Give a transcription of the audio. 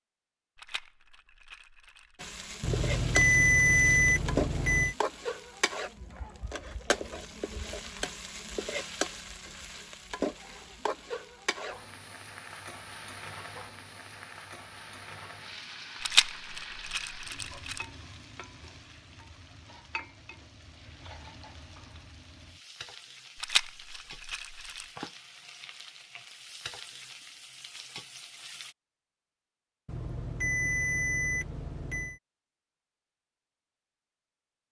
(no speech)